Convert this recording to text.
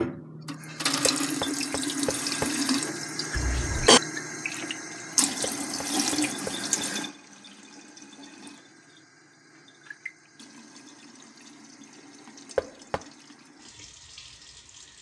(no speech)